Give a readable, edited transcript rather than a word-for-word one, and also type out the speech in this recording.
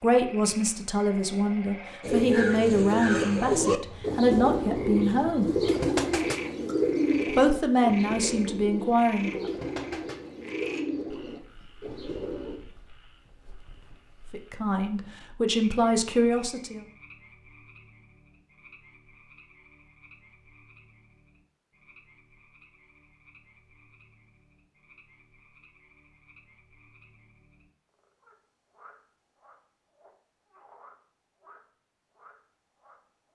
Great was Mr. Tulliver's wonder, for he had made a round from Basset, and had not yet been home. Both the men now seemed to be inquiring kind, which implies curiosity.